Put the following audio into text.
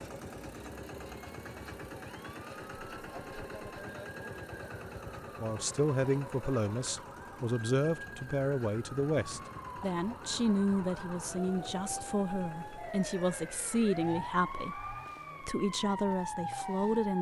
While still heading for Palomas, was observed to bear away to the west. Then she knew that he was singing just for her, and she was exceedingly happy. To each other as they floated in